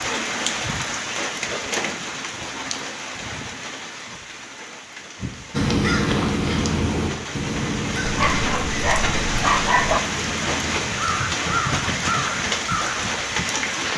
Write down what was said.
(no speech)